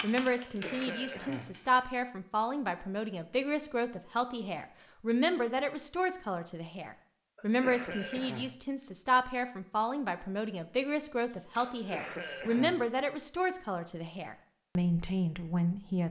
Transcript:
Remember, its continued use tends to stop hair from falling by promoting a vigorous growth of healthy hair. Remember that it restores color to the hair. Remember, its continued use tends to stop hair from falling by promoting a vigorous growth of healthy hair. Remember that it restores color to the hair. Maintained when he